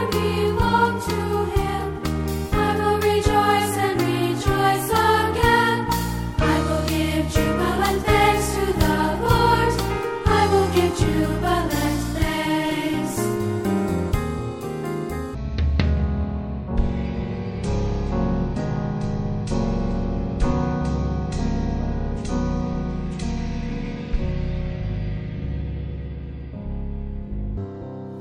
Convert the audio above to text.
(no speech)